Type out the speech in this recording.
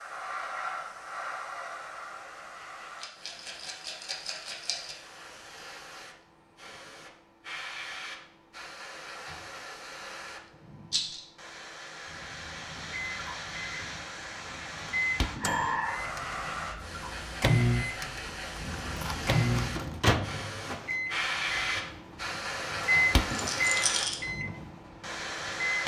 (no speech)